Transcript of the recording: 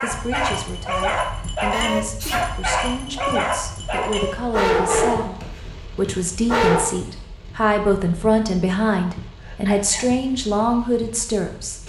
His breeches were tight, and on his feet were strange boots that were the color of his saddle, which was deep in seat, high both in front and behind, and had strange long hooded stirrups.